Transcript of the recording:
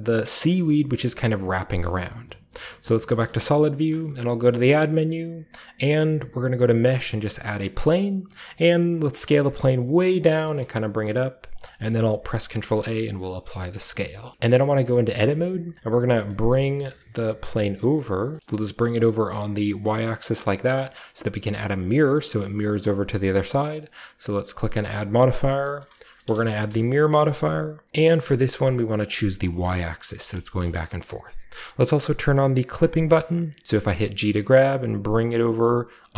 the seaweed which is kind of wrapping around. So let's go back to solid view, and I'll go to the add menu, and we're going to go to mesh and just add a plane, and let's scale the plane way down and kind of bring it up, and then I'll press Ctrl A and we'll apply the scale. And then I want to go into edit mode, and we're going to bring the plane over. We'll just bring it over on the y-axis like that, so that we can add a mirror so it mirrors over to the other side. So let's click on add modifier. We're going to add the mirror modifier, and for this one we want to choose the y-axis so it's going back and forth. Let's also turn on the clipping button, so if I hit G to grab and bring it over